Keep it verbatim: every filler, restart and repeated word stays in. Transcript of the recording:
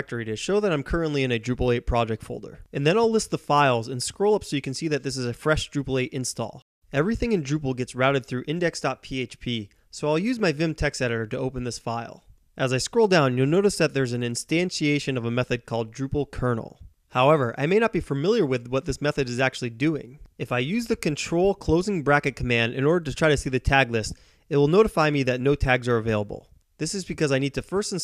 to show that I'm currently in a Drupal eight project folder. And then I'll list the files and scroll up so you can see that this is a fresh Drupal eight install. Everything in Drupal gets routed through index dot P H P, so I'll use my Vim text editor to open this file. As I scroll down, you'll notice that there's an instantiation of a method called Drupal kernel. However, I may not be familiar with what this method is actually doing. If I use the control closing bracket command in order to try to see the tag list, it will notify me that no tags are available. This is because I need to first install